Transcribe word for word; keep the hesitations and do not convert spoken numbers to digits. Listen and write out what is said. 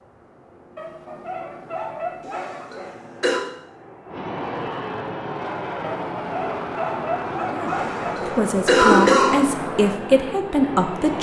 Was as flat as if it had been up the